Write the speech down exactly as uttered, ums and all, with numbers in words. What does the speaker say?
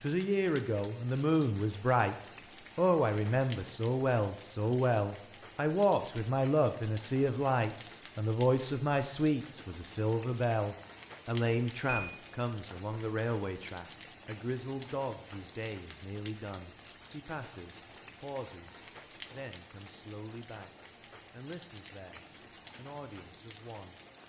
'Twas a year ago, and the moon was bright. Oh, I remember so well, so well. I walked with my love in a sea of light, and the voice of my sweet was a silver bell. A lame tramp comes along the railway track, a grizzled dog whose day is nearly done. He passes, pauses, then comes slowly back, and listens there, an audience of one.